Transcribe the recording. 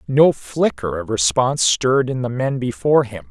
No flicker of response stirred in the men before him.